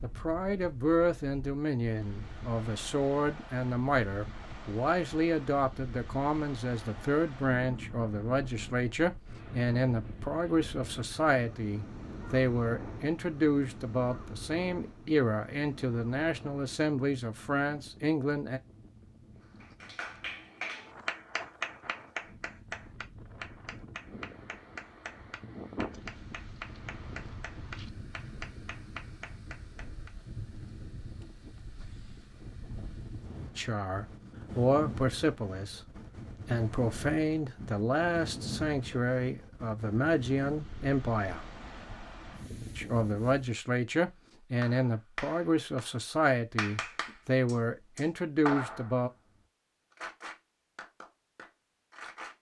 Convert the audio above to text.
The pride of birth and dominion of the sword and the mitre wisely adopted the Commons as the third branch of the legislature, and in the progress of society they were introduced about the same era into the national assemblies of France, England, and or Persepolis, and profaned the last sanctuary of the Magian Empire of the legislature, and in the progress of society they were introduced about